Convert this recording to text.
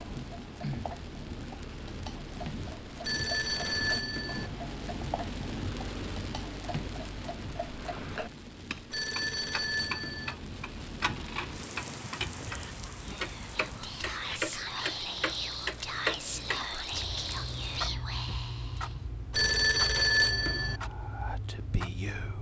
To be you.